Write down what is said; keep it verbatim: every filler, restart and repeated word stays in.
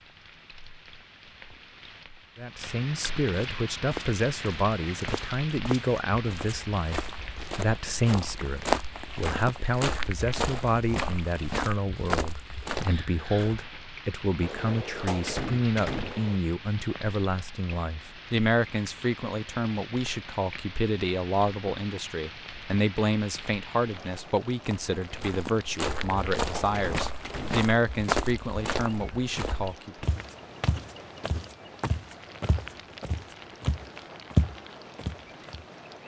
That same spirit which doth possess your bodies at the time that ye go out of this life, that same spirit will have power to possess your body in that eternal world. And behold, it will become a tree springing up in you unto everlasting life. The Americans frequently term what we should call cupidity a laudable industry, and they blame as faint-heartedness what we consider to be the virtue of moderate desires. The Americans frequently term what we should call cupidity.